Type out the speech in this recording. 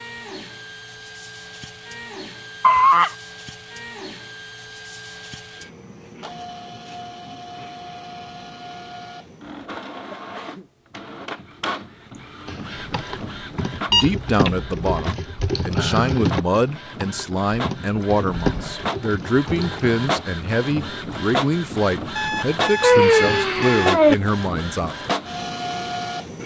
Deep down at the bottom, and shine with mud and slime and water moss, their drooping fins and heavy, wriggling flight had fixed themselves clearly in her mind's eye.